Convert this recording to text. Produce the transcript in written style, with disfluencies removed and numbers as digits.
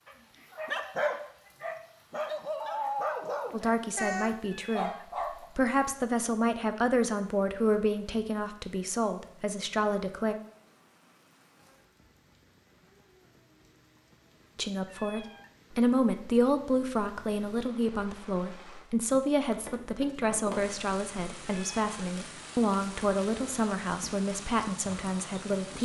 What Darky said might be true. Perhaps the vessel might have others on board who were being taken off to be sold, as Estrella declared. Reaching up for it. In a moment, the old blue frock lay in a little heap on the floor, and Sylvia had slipped the pink dress over Estrella's head and was fastening it along toward a little summer house where Miss Patten sometimes had little tea.